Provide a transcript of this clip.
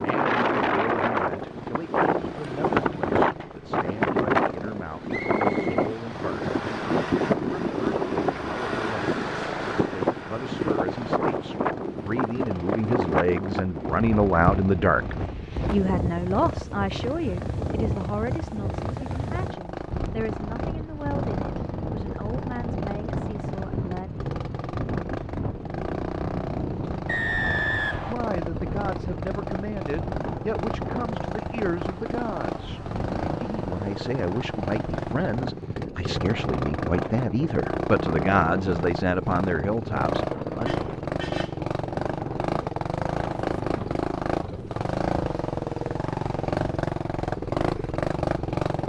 breathing and moving his legs and running aloud in the dark. You had no loss, I assure you. It is the horridest nonsense you can imagine. There is nothing in the world in it but an old man's playing at seesaw and learning. Why, that the gods have never commanded, yet which comes to the ears of the gods. Indeed, when I say I wish we might be friends, I scarcely mean quite that either. But to the gods, as they sat upon their hilltops,